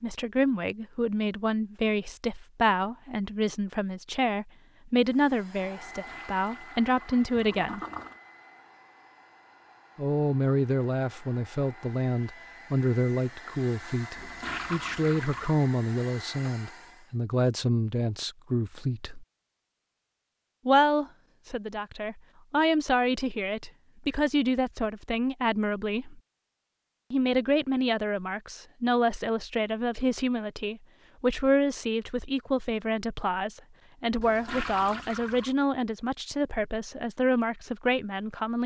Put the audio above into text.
Mr. Grimwig, who had made one very stiff bow and risen from his chair, made another very stiff bow and dropped into it again. Oh, merry their laugh when they felt the land under their light, cool feet. Each laid her comb on the yellow sand, and the gladsome dance grew fleet. "Well," said the doctor, "I am sorry to hear it, because you do that sort of thing admirably." He made a great many other remarks, no less illustrative of his humility, which were received with equal favour and applause, and were, withal, as original and as much to the purpose as the remarks of great men commonly